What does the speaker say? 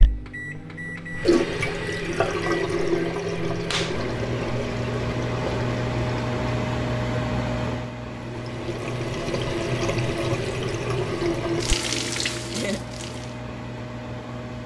(no speech)